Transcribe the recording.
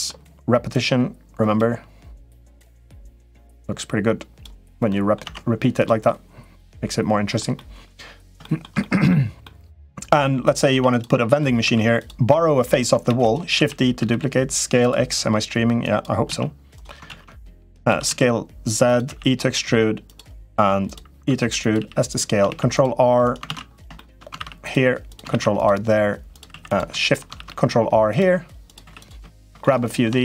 repetition, remember. Looks pretty good when you repeat it like that. Makes it more interesting. And let's say you wanted to put a vending machine here. Borrow a face off the wall. Shift D to duplicate. Scale X. Am I streaming? Yeah, I hope so. Scale Z. E to extrude. And E to extrude. S to scale. Control R here. Control R there. Shift Control R here. Grab a few of these.